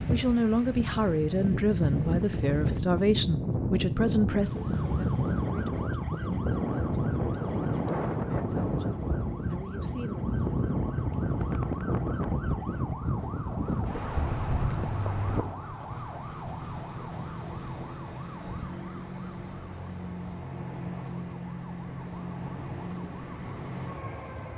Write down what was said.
We shall no longer be hurried and driven by the fear of starvation, which at present presses on the greater part of men in civilized communities and indulgent mere savages, and we have seen that